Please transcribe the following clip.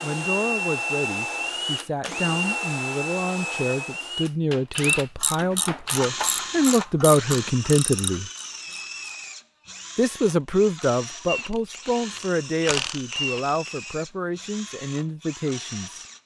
When Dora was ready, she sat down in the little armchair that stood near a table piled with books and looked about her contentedly. This was approved of, but postponed for a day or two to allow for preparations and invitations.